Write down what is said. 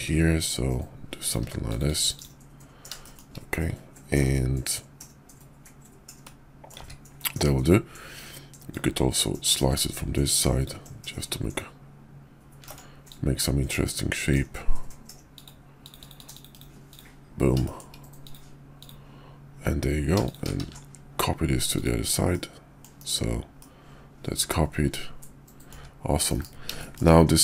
here, so do something like this. Okay, and that will do. You could also slice it from this side just to make some interesting shape. Boom. And there you go. And copy this to the other side. So that's copied. Awesome. Now this